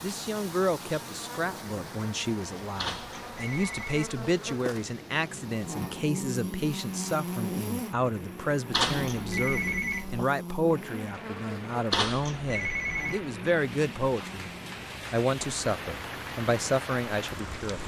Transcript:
This young girl kept a scrapbook when she was alive and used to paste obituaries and accidents and cases of patient suffering in out of the Presbyterian Observer and write poetry after them out of her own head. It was very good poetry. I want to suffer, and by suffering I shall be purified.